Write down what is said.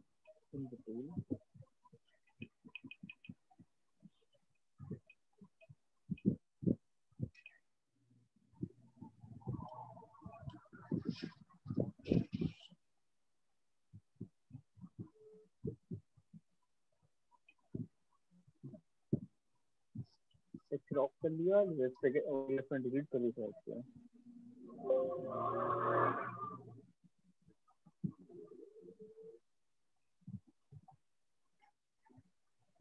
Betul. Crop कर लिया, left में डिलीट कर लिया इसको।